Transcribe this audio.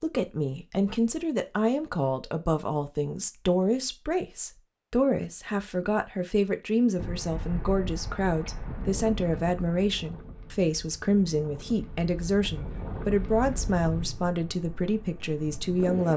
Look at me, and consider that I am called, above all things, Doris Brace." Doris half forgot her favorite dreams of herself in gorgeous crowds, the center of admiration. Her face was crimson with heat and exertion, but a broad smile responded to the pretty picture these two young lovers